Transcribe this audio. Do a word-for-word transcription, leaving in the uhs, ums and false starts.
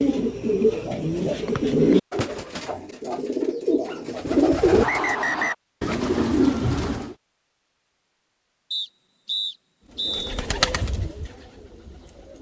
(no speech)